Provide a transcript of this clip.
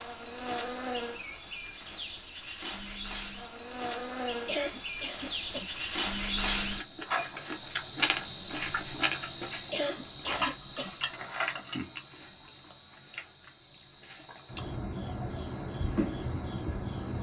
(no speech)